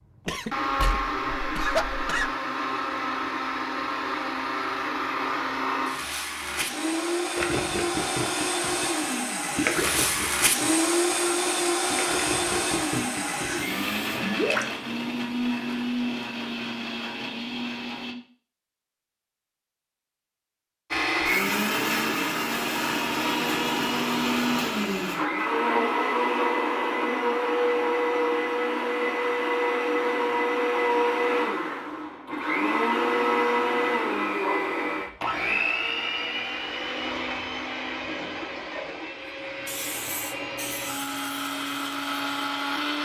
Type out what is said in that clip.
(no speech)